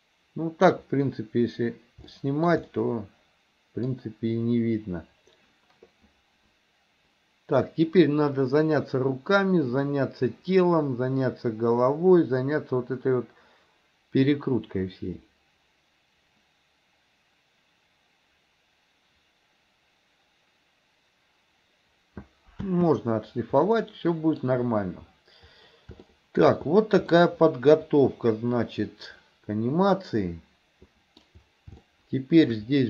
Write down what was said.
Ну так, в принципе, если снимать, то в принципе и не видно. Так, теперь надо заняться руками, заняться телом, заняться головой, заняться вот этой вот перекруткой всей. Можно отшлифовать, все будет нормально. Так, вот такая подготовка, значит, к анимации. Теперь здесь